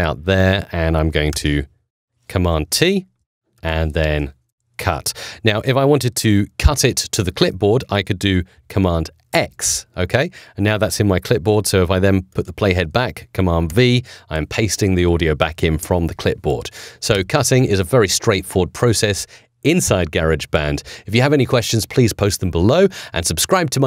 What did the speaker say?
out there, and I'm going to Command T and then cut. Now, if I wanted to cut it to the clipboard, I could do Command X, okay? And now that's in my clipboard, so if I then put the playhead back, Command V, I'm pasting the audio back in from the clipboard. So cutting is a very straightforward process inside GarageBand. If you have any questions, please post them below and subscribe to my